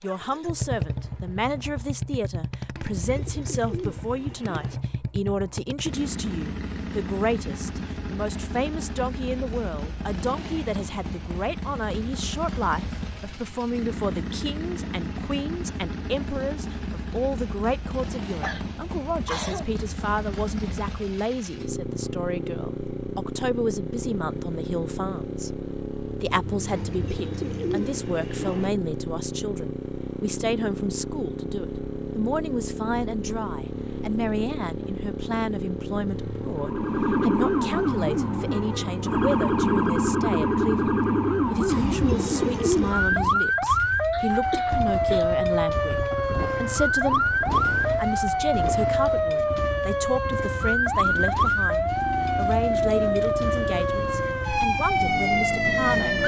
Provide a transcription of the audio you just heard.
Your humble servant, the manager of this theatre, presents himself before you tonight in order to introduce to you the greatest, the most famous donkey in the world, a donkey that has had the great honor in his short life of performing before the kings and queens and emperors of all the great courts of Europe. Uncle Roger says Peter's father wasn't exactly lazy, said the story girl. October was a busy month on the hill farms. The apples had to be picked, and this work fell mainly to us children. We stayed home from school to do it. The morning was fine and dry, and Marianne, in her plan of employment abroad, had not calculated for any change of weather during their stay at Cleveland. With his usual sweet smile on his lips, he looked at Pinocchio and Lampwick, and said to them, and Mrs. Jennings, her carpet woman. They talked of the friends they had left behind, arranged Lady Middleton's engagements, and wondered whether Mr. Palmer and